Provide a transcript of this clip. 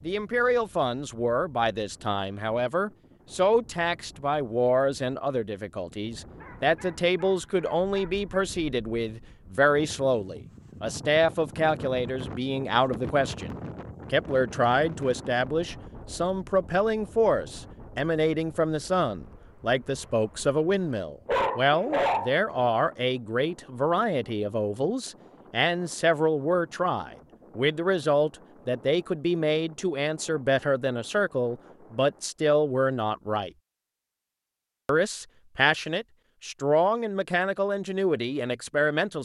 The imperial funds were, by this time, however, so taxed by wars and other difficulties that the tables could only be proceeded with very slowly, a staff of calculators being out of the question. Kepler tried to establish some propelling force emanating from the sun, like the spokes of a windmill. Well, there are a great variety of ovals, and several were tried, with the result that they could be made to answer better than a circle, but still were not right. Passionate, strong in mechanical ingenuity and experimental